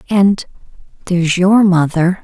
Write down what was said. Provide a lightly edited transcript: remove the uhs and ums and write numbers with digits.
And there's your mother.